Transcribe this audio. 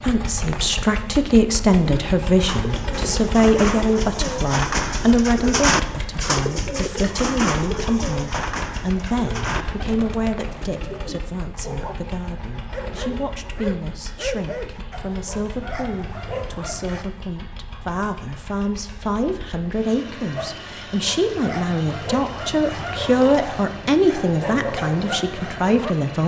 Nancy abstractedly extended her vision to survey a yellow butterfly and a red and black butterfly that were flitting along in company, and then became aware that Dick was advancing up the garden. She watched Venus shrink from a silver pool to a silver point. Father farms 500 acres, and she might marry a doctor, a curate, or anything of that kind if she contrived a little.